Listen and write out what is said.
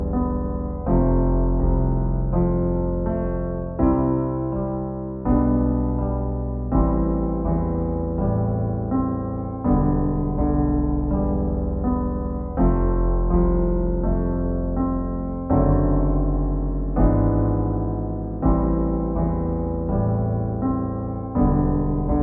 (no speech)